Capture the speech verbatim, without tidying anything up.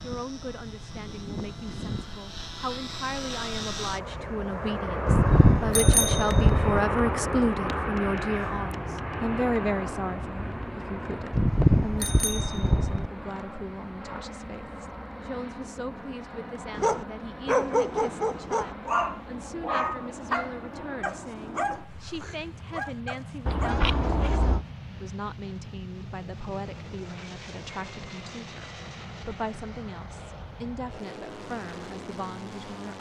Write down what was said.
Your own good understanding will make you sensible how entirely I am obliged to an obedience, by which I shall be forever excluded from your dear arms. I'm very, very sorry for her, he concluded, and was pleased to notice a look of glad approval on Natasha's face. Jones was so pleased with this answer that he eagerly kissed the child, and soon after Missus Miller returned, saying, she thanked heaven Nancy was down on her face-off. Was not maintained by the poetic feeling that had attracted him to her, but by something else, indefinite but firm as the bond between their